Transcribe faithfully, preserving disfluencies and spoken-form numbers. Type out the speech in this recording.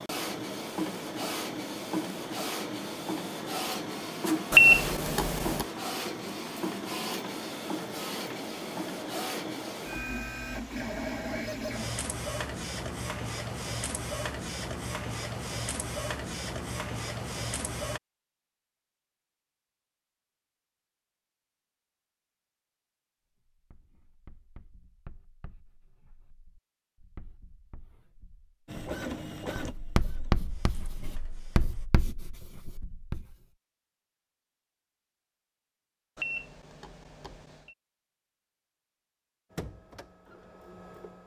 (no speech)